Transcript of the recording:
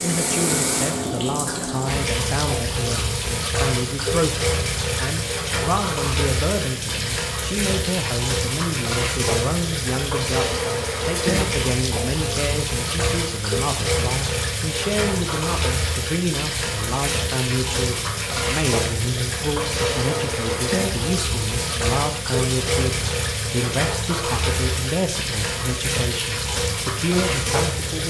In the Julian's head, the last tie that bound her to her family was broken, and, rather than be a burden to them, she made her home for many years with her own younger brother, taking up again the many cares and duties of a mother's life, and sharing with the mother the bringing up of a large family of children, many of whom were taught and educated to the usefulness of a large family of children, to invest his capital in their support and education, secure and comfortable